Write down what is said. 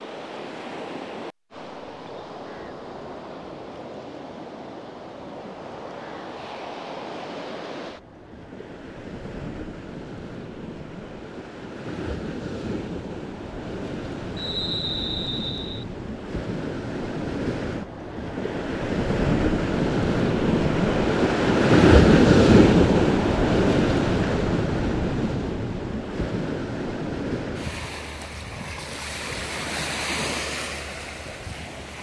(no speech)